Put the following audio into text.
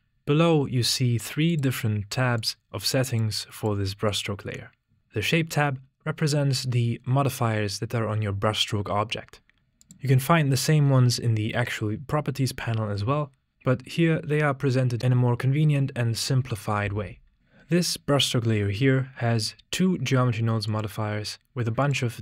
Below you see 3 different tabs of settings for this brushstroke layer. The Shape tab represents the modifiers that are on your brushstroke object. You can find the same ones in the actual Properties panel as well, but here they are presented in a more convenient and simplified way. This brushstroke layer here has 2 geometry nodes modifiers with a bunch of